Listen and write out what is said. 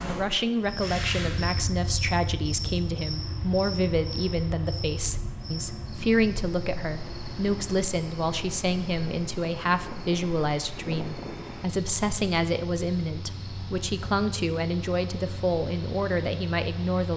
A rushing recollection of Maxineff's tragedies came to him, more vivid even than the face. Fearing to look at her, Noakes listened while she sang him into a half-visualized dream, as obsessing as it was imminent, which he clung to and enjoyed to the full in order that he might ignore the